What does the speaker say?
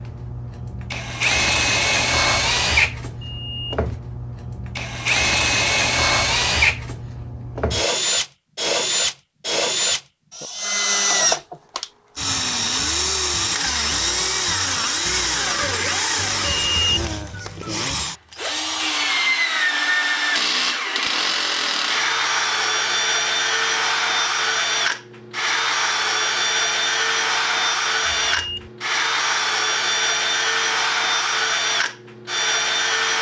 (no speech)